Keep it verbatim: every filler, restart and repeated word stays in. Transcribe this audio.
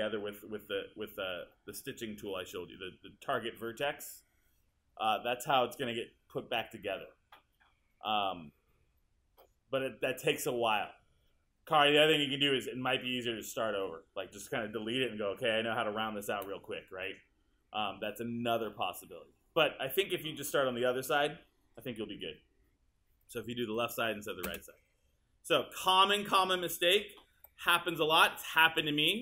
together with with the with the the stitching tool I showed you, the, the target vertex. Uh, that's how it's going to get put back together. Um, but it, that takes a while. Kari, the other thing you can do is it might be easier to start over. Like just kind of delete it and go, okay, I know how to round this out real quick, right? Um, that's another possibility. But I think if you just start on the other side, I think you'll be good. So if you do the left side instead of the right side. So common, common mistake, happens a lot. It's happened to me.